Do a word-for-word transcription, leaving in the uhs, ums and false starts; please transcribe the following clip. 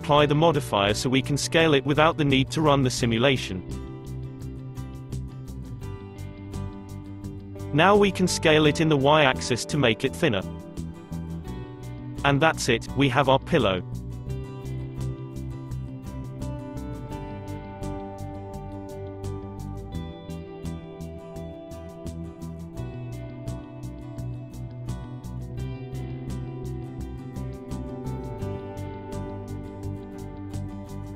apply the modifier so we can scale it without the need to run the simulation. Now we can scale it in the y-axis to make it thinner. And that's it, we have our pillow.